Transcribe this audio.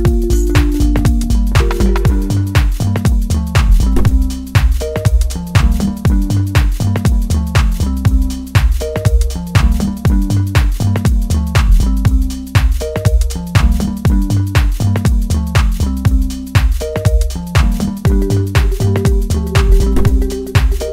(no speech)